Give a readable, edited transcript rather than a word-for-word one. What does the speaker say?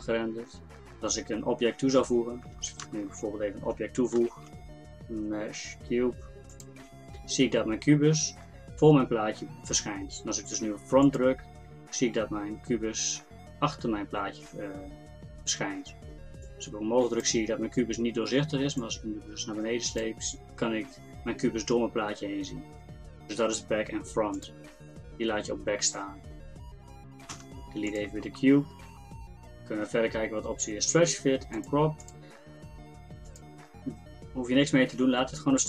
gerenderd. Als ik een object toe zou voegen, dus ik nu bijvoorbeeld even een object toevoeg, mesh cube, zie ik dat mijn kubus voor mijn plaatje verschijnt. En als ik dus nu op front druk, zie ik dat mijn kubus achter mijn plaatje verschijnt. Als ik op omhoog druk, zie ik dat mijn kubus niet doorzichtig is, maar als ik hem dus naar beneden sleep, kan ik mijn kubus door mijn plaatje heen zien. Dus dat is back en front. Die laat je op back staan. Delete even weer de cube. Dan kunnen we verder kijken wat de optie is: stretch, fit en crop. Hoef je niks mee te doen, laat het gewoon een